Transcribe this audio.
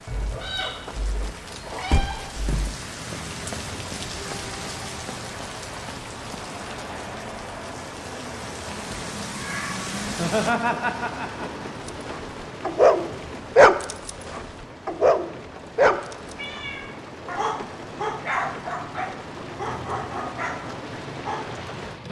(no speech)